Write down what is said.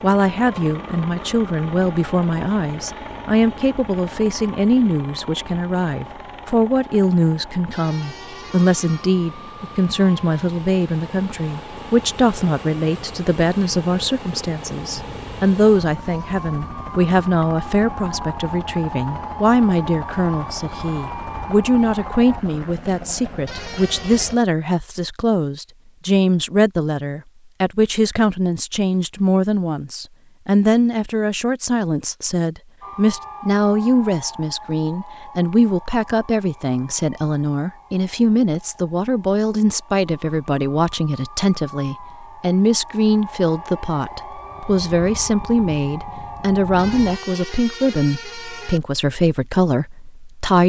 While I have you and my children well before my eyes, I am capable of facing any news which can arrive. For what ill news can come, unless indeed it concerns my little babe in the country, which doth not relate to the badness of our circumstances? And those, I thank heaven, we have now a fair prospect of retrieving. Why, my dear Colonel, said he, would you not acquaint me with that secret which this letter hath disclosed? James read the letter, at which his countenance changed more than once, and then, after a short silence, said, Now you rest, Miss Green, and we will pack up everything, said Elinor. In a few minutes the water boiled in spite of everybody watching it attentively, and Miss Green filled the pot. It was very simply made, and around the neck was a pink ribbon, pink was her favourite colour, tied